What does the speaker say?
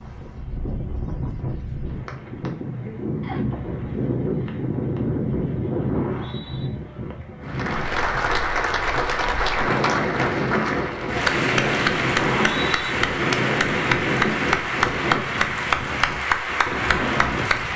(no speech)